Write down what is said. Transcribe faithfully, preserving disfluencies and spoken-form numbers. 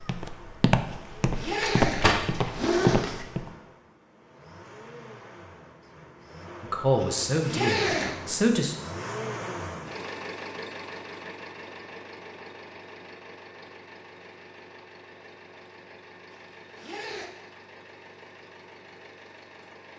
The call was so dear, so dis-